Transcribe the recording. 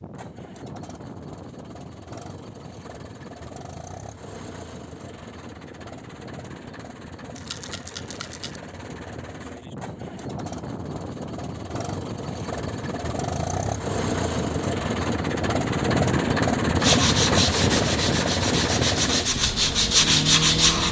(no speech)